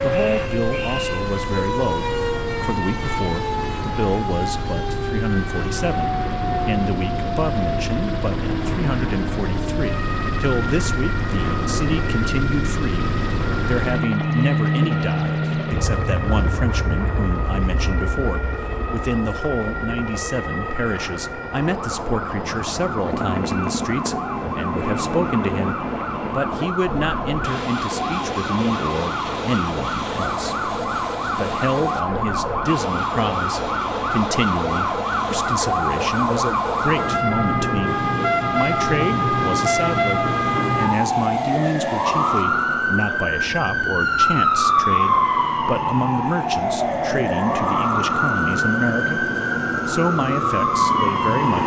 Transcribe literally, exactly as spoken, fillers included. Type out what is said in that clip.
The whole bill also was very low. For the week before, the bill was but three hundred forty-seven, and the week above mentioned but three hundred forty-three. Till this week the city continued free, there having never any died, except that one Frenchman whom I mentioned before, within the whole ninety-seven parishes. I met this poor creature several times in the streets, and would have spoken to him, but he would not enter into speech with me or any one else, but held on his dismal cries continually. First consideration was a great moment to me. My trade was a saddler, and as my dealings were chiefly not by a shop or chance trade, but among the merchants trading to the English colonies in America, so my effects lay very much